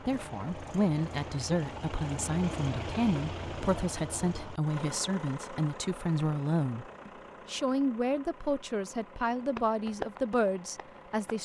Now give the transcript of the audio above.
Therefore, when, at dessert, upon a sign from D'Artagnan, Porthos had sent away his servants and the two friends were alone, showing where the poachers had piled the bodies of the birds as they